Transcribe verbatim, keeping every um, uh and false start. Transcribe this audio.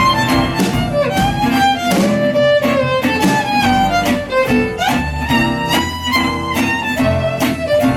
(no speech)